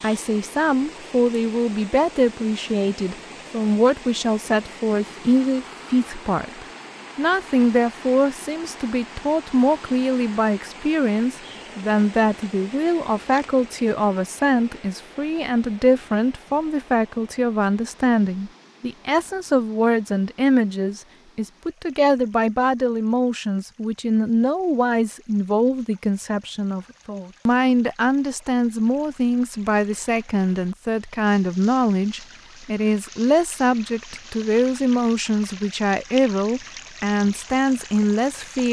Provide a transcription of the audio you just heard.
I say some, for they will be better appreciated from what we shall set forth in the 5th part. Nothing, therefore, seems to be taught more clearly by experience than that the will or faculty of assent is free and different from the faculty of understanding. The essence of words and images is put together by bodily motions which in no wise involve the conception of thought. Mind understands more things by the 2nd and 3rd kind of knowledge. It is less subject to those emotions which are evil, and stands in less fear